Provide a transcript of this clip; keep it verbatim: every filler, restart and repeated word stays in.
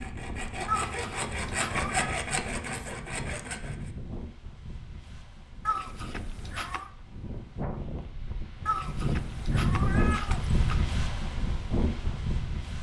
(no speech)